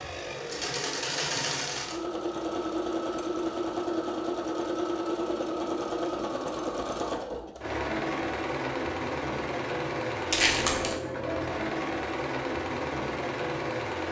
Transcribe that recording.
(no speech)